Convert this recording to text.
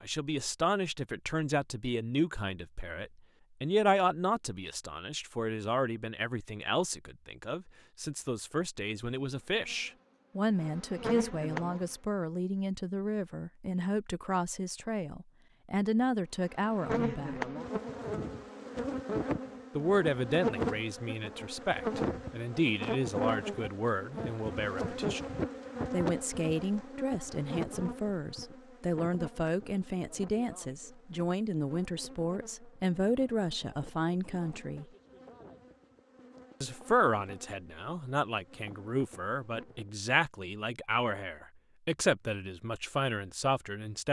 I shall be astonished if it turns out to be a new kind of parrot, and yet I ought not to be astonished, for it has already been everything else it could think of, since those first days when it was a fish." One man took his way along a spur leading into the river in hope to cross his trail, and another took our own back. The word evidently raised me in its respect, and indeed it is a large good word, and will bear repetition. They went skating, dressed in handsome furs. They learned the folk and fancy dances, joined in the winter sports, and voted Russia a fine country. There's fur on its head now, not like kangaroo fur, but exactly like our hair, except that it is much finer and softer and instead